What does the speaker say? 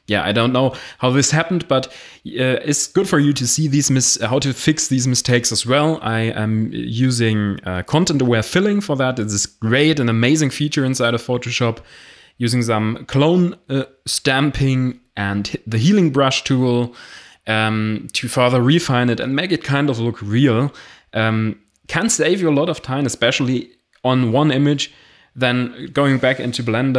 yeah, I don't know how this happened, but it's good for you to see these how to fix these mistakes as well. I am using content-aware filling for that. It is great, an amazing feature inside of Photoshop, using some clone stamping and the healing brush tool to further refine it and make it kind of look real. Can save you a lot of time, especially on one image. Then going back into Blender